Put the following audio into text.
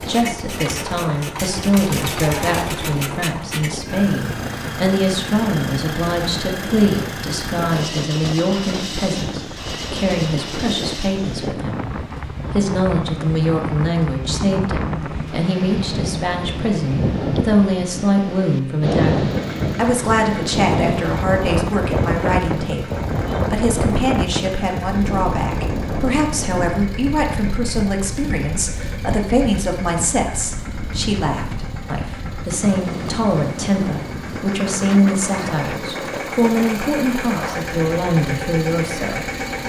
Just at this time, hostilities broke out between France and Spain, and the astronomer was obliged to flee, disguised as a Majorcan peasant, carrying his precious papers with him. His knowledge of the Majorcan language saved him, and he reached a Spanish prison with only a slight wound from a dagger. I was glad of a chat after a hard day's work at my writing table, but his companionship had one drawback. Perhaps, however, you write from personal experience of the failings of my sex. She laughed. The same tolerant temper, which are seen in the satires, form an important part of your London Furioso.